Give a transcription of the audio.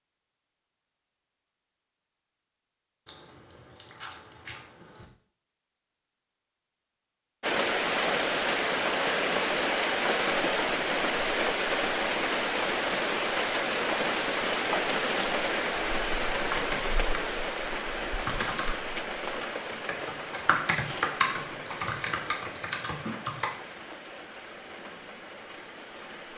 (no speech)